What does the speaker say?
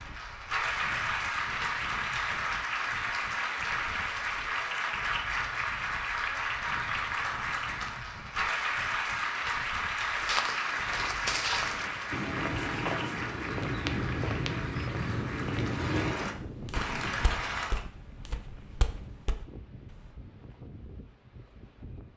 (no speech)